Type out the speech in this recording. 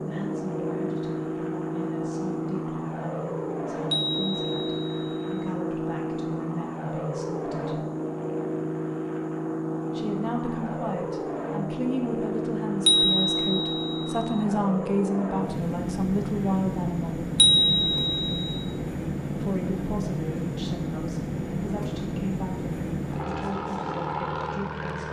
Clinging with her little hands to Pierre's coat, sat on his arm gazing about her like some little wild animal. Before he could possibly reach Senrose, his adjutant came back with him.